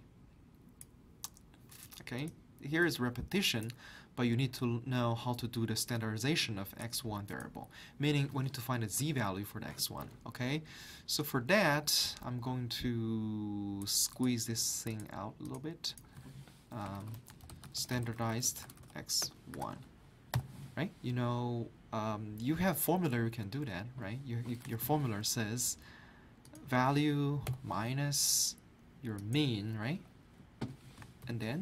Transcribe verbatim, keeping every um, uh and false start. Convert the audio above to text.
Okay, here is repetition, but you need to know how to do the standardization of x one variable, meaning we need to find a z-value for the x one. Okay, so for that, I'm going to squeeze this thing out a little bit. Um, standardized x one, right? You know, um, you have formula, you can do that, right? Your, your formula says value minus your mean, right? And then